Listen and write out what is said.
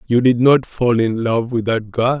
You did not fall in love with that guy?